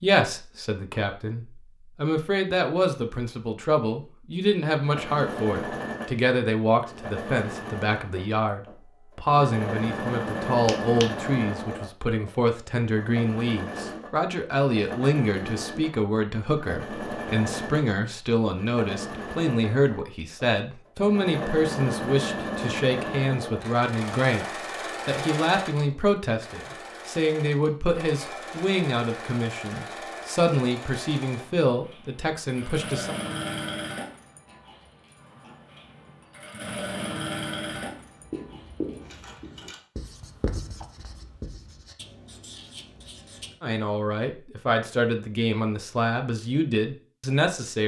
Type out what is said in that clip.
"Yes," said the captain. "I'm afraid that was the principal trouble. You didn't have much heart for it." Together they walked to the fence at the back of the yard, pausing beneath one of the tall old trees which was putting forth tender green leaves. Roger Elliott lingered to speak a word to Hooker, and Springer, still unnoticed, plainly heard what he said. So many persons wished to shake hands with Rodney Grant that he laughingly protested, saying they would put his wing out of commission. Suddenly, perceiving Phil, the Texan pushed aside. I ain't all right if I'd started the game on the slab as you did. It's necessary.